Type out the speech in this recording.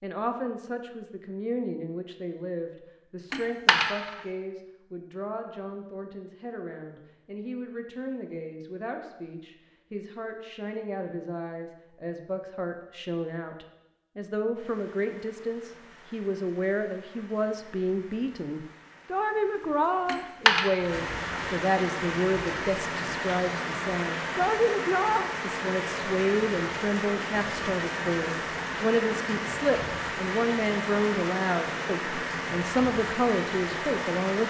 And often such was the communion in which they lived, the strength of Buck's gaze would draw John Thornton's head around, and he would return the gaze without speech, his heart shining out of his eyes as Buck's heart shone out. As though from a great distance he was aware that he was being beaten. "Darby McGraw!" it wailed, for that is the word that best describes the sound. "Darby McGraw!" The sled swayed and trembled, half started forward. One of his feet slipped, and one man groaned aloud, and some of the color to his face along with